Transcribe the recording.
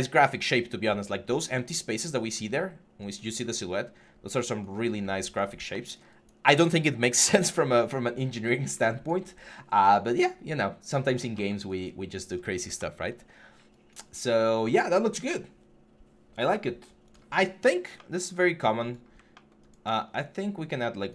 graphic shape, to be honest. Like those empty spaces that we see there, when you see the silhouette, those are some really nice graphic shapes. I don't think it makes sense from an engineering standpoint, but yeah, you know, sometimes in games we just do crazy stuff, right? So yeah, that looks good. I like it. I think this is very common. I think we can add like